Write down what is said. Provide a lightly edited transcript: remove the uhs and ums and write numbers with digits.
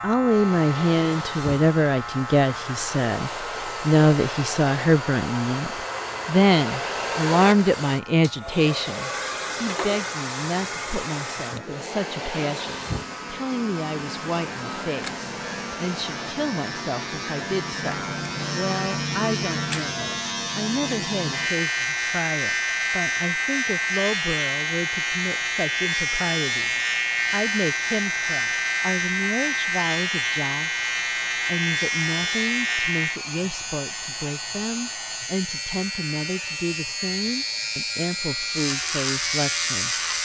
"I'll lay my hand to whatever I can get," he said, now that he saw her brightening up. Then, alarmed at my agitation, he begged me not to put myself in such a passion, telling me I was white in the face, and should kill myself if I did so. Well, I don't know. I never had occasion to try it, but I think if Loughborough were to commit such impropriety, I'd make him cry. Are the marriage vows just, and is it nothing to make it your sport to break them, and to tempt another to do the same? Ample food for reflection.